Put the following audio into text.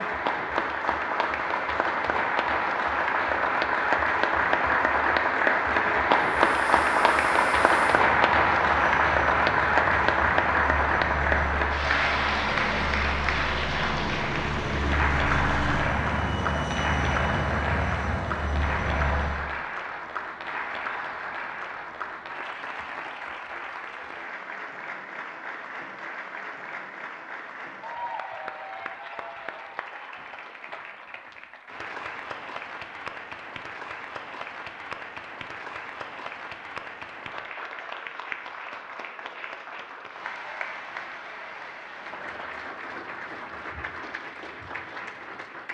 (no speech)